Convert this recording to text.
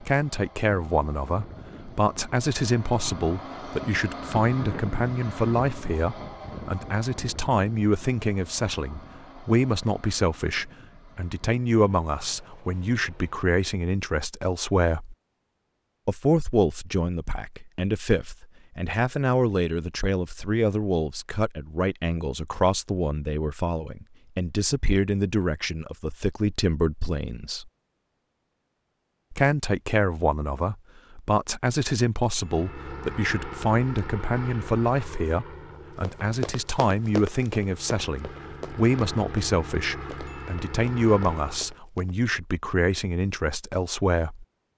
can take care of one another, but as it is impossible that you should find a companion for life here, and as it is time you are thinking of settling, we must not be selfish and detain you among us when you should be creating an interest elsewhere." A fourth wolf joined the pack, and a fifth, and half an hour later the trail of 3 other wolves cut at right angles across the one they were following, and disappeared in the direction of the thickly timbered plains. Can take care of one another, but as it is impossible that you should find a companion for life here, and as it is time you are thinking of settling, we must not be selfish and detain you among us when you should be creating an interest elsewhere.